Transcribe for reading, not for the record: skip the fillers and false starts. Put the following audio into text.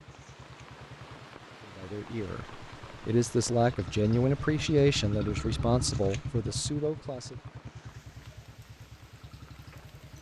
by their ear. It is this lack of genuine appreciation that is responsible for the pseudo-classic